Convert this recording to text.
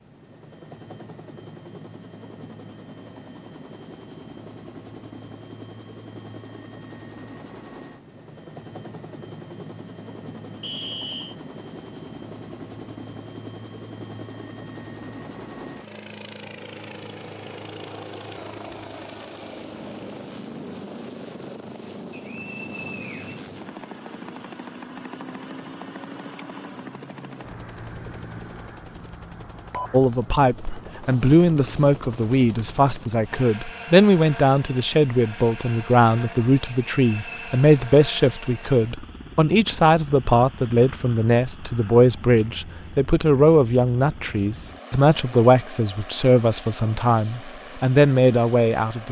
Of a pipe and blew in the smoke of the weed as fast as I could. Then we went down to the shed we had built on the ground at the root of the tree and made the best shift we could. On each side of the path that led from the nest to the boys' bridge they put a row of young nut trees, as much of the wax as would serve us for some time, and then made our way out of the